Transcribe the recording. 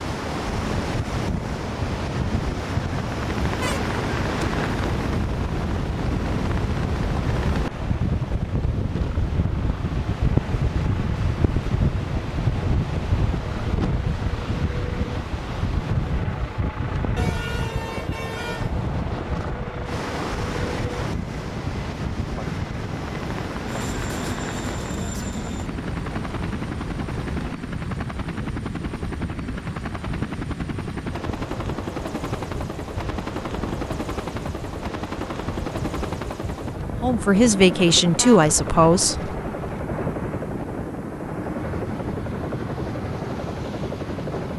Home for his vacation too, I suppose.